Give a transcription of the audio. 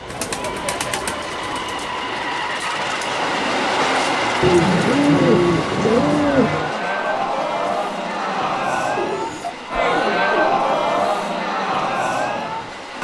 (no speech)